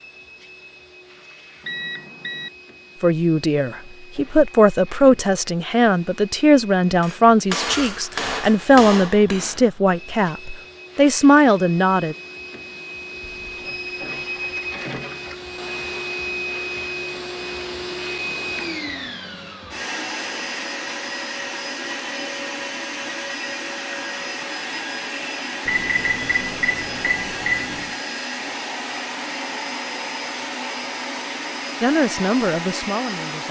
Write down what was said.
For you, dear. He put forth a protesting hand, but the tears ran down Phronsie*s cheeks and fell on the baby's stiff white cap. They smiled and nodded. Generous number of the smaller members